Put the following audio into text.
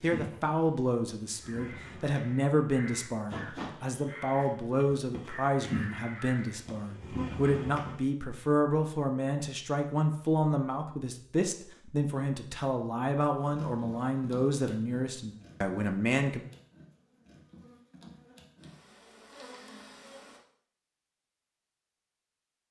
They are the foul blows of the Spirit that have never been disbarred, as the foul blows of the prize ring have been disbarred. Would it not be preferable for a man to strike one full on the mouth with his fist than for him to tell a lie about one or malign those that are nearest him? When a man